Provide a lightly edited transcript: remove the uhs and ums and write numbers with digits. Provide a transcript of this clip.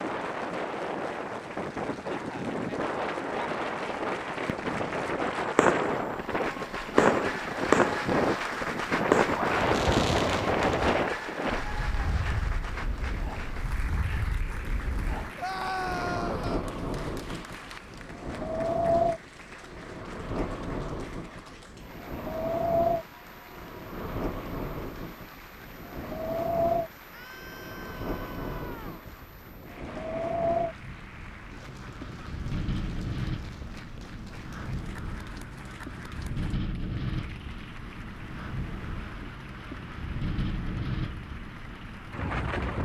(no speech)